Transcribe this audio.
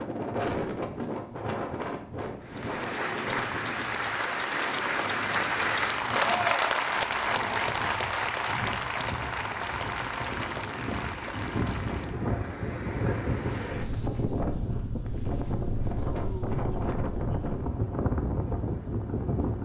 (no speech)